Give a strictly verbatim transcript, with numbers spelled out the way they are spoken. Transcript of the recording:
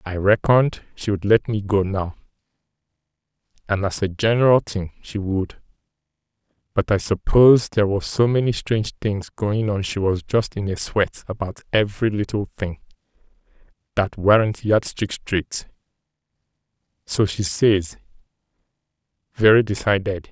I reckoned she would let me go now. And as a general thing, she would. But I suppose there were so many strange things going on, she was just in a sweat about every little thing that weren't yardstick straight. So she says, very decided,